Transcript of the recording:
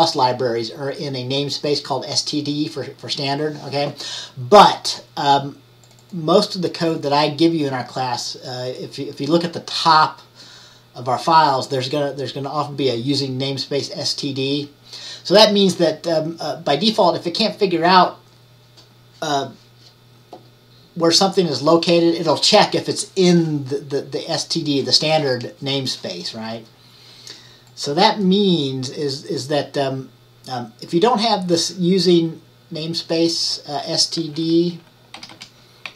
libraries are in a namespace called std for standard, okay? But most of the code that I give you in our class, if you look at the top of our files, there's gonna often be a using namespace std. So that means that by default, if it can't figure out where something is located, it'll check if it's in the std, the standard namespace, right? So that means is that if you don't have this using namespace std,